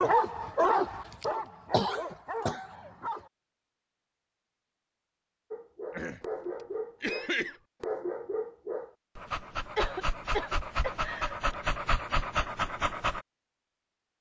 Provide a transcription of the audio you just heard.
(no speech)